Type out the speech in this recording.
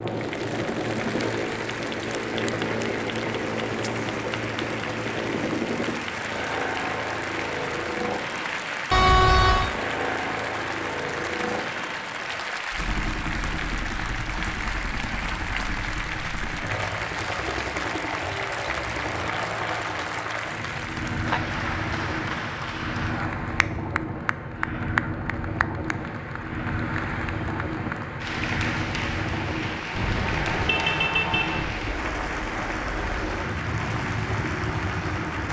(no speech)